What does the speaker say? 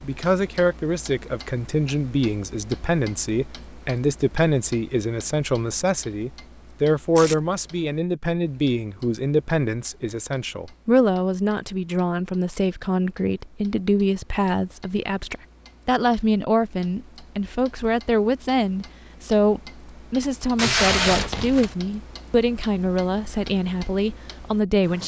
Because a characteristic of contingent beings is dependency, and this dependency is an essential necessity, therefore there must be an independent being whose independence is essential. Rilla was not to be drawn from the safe concrete into dubious paths of the abstract. That left me an orphan, and folks were at their wits' end, so Mrs. Thomas said what to do with me. "Good and kind, Marilla," said Anne happily, on the day when